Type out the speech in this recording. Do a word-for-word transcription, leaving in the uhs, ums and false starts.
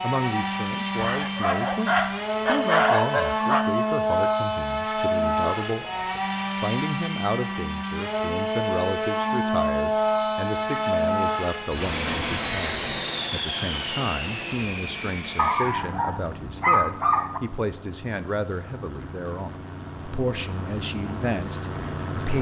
Among these friends was Mary Queen, who not long after gave her heart and hand to the redoubtable Arthur. Finding him out of danger, friends and relatives retired, and the sick man was left alone with his captive. At the same time, feeling a strange sensation about his head, he placed his hand rather heavily thereon. Proportion as she advanced, the